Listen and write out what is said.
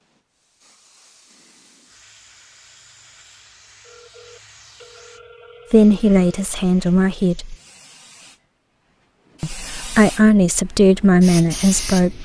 Then he laid his hand on my head. I only subdued my manner and spoke